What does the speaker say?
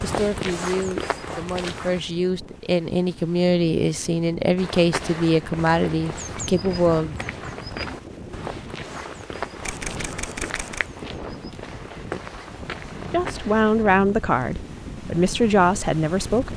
Historically viewed, the money first used in any community is seen in every case to be a commodity capable of just wound round the card, but Mr. Joss had never spoken.